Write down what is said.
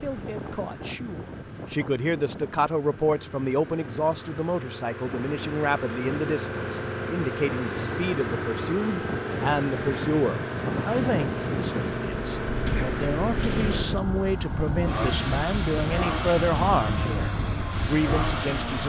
He'll get caught, sure. She could hear the staccato reports from the open exhaust of the motorcycle diminishing rapidly in the distance, indicating the speed of the pursued and the pursuer. I think, said Vincent, that there ought to be some way to prevent this man doing any further harm here. Grievance against his